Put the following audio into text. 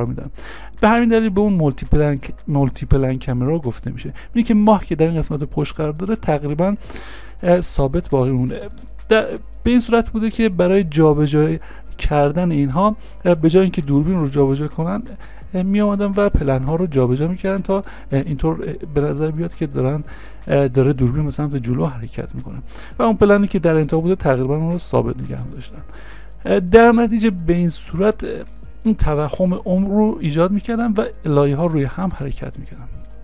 میدن. به همین دلیل به اون مولتی پلن کامرا گفته میشه. میگه که ماه که در این قسمت پشت قرار داره تقریبا ثابت باقی مونه. به این صورت بوده که برای جابجایی کردن اینها به جای اینکه دوربین رو جابجا کنن می آمدن و پلن ها رو جابجا میکردن تا اینطور به نظر بیاد که داره دوربین به سمت جلو حرکت میکنه و اون پلنی که در انتها بوده تقریبا اون رو ثابت نگه داشتن. در نتیجه به این صورت این توهم عمر رو ایجاد میکردن و لایه ها روی هم حرکت میکردن.